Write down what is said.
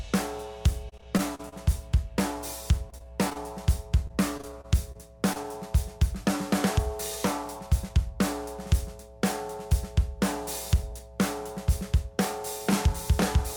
(no speech)